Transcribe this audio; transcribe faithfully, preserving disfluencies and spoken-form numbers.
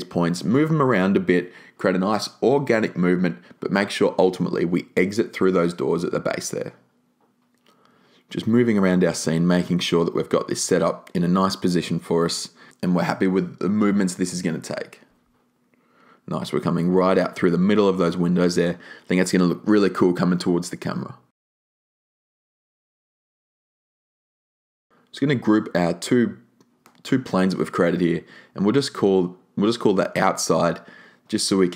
points, move them around a bit, create a nice organic movement, but make sure ultimately we exit through those doors at the base there. Just moving around our scene, making sure that we've got this set up in a nice position for us, and we're happy with the movements this is going to take. Nice, we're coming right out through the middle of those windows there. I think that's going to look really cool coming towards the camera. Just going to group our two two planes that we've created here, and we'll just call we'll just call that outside, just so we